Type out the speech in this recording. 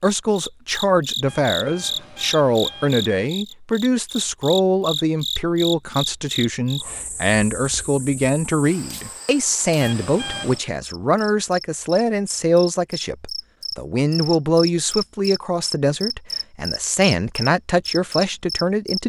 Erskill's charge d'affaires, Charles Ernadet, produced the scroll of the Imperial Constitution, and Erskill began to read. A sandboat which has runners like a sled and sails like a ship. The wind will blow you swiftly across the desert, and the sand cannot touch your flesh to turn it into